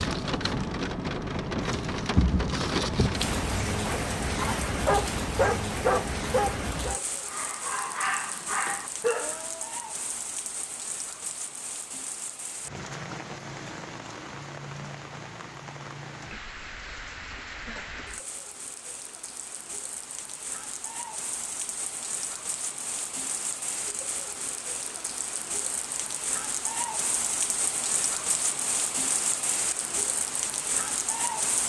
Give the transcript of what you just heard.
(no speech)